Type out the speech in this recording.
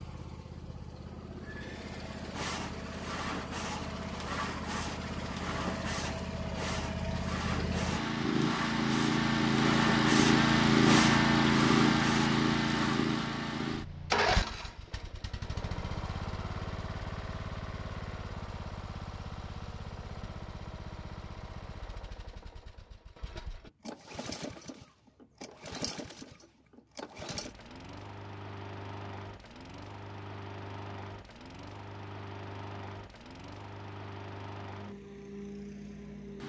(no speech)